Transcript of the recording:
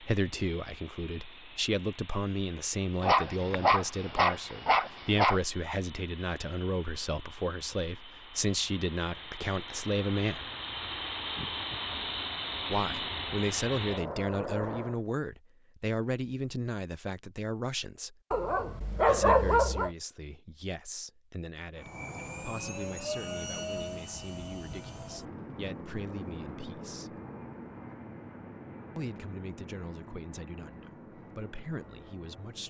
Hitherto, I concluded, she had looked upon me in the same light that the old empress did upon her servant, the empress who hesitated not to unrobe herself before her slave, since she did not account a slave a man. Why, when they settle here, they dare not utter even a word. They are ready even to deny the fact that they are Russians. I said very seriously, yes, and then added, possibly my certainty about winning may seem to you ridiculous, yet pray leave me in peace. How he had come to make the general's acquaintance I do not know, but apparently he was much